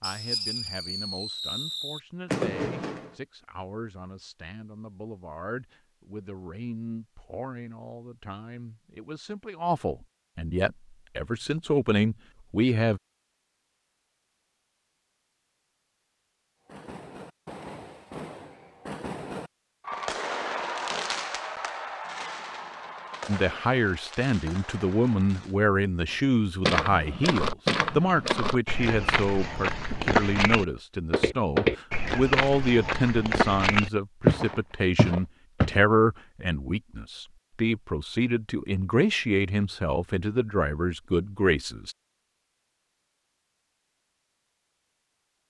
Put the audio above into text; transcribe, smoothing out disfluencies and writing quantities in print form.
I had been having a most unfortunate day, 6 hours on a stand on the boulevard, with the rain pouring all the time. It was simply awful. And yet, ever since opening, we have the higher standing to the woman wearing the shoes with the high heels, the marks of which he had so particularly noticed in the snow, with all the attendant signs of precipitation, terror, and weakness. He proceeded to ingratiate himself into the driver's good graces.